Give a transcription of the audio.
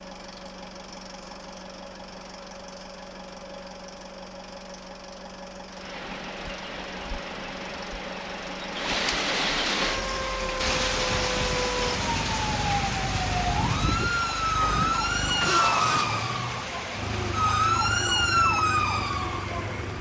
(no speech)